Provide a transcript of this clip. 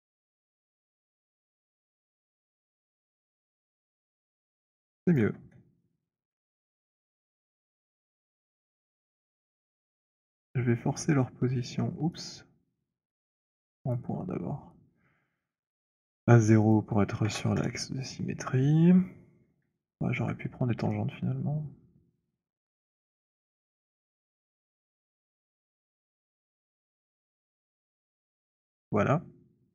C'est mieux. Je vais forcer leur position. Oups. En point d'abord. À 0 pour être sur l'axe de symétrie. Ouais, j'aurais pu prendre des tangentes finalement. Voilà.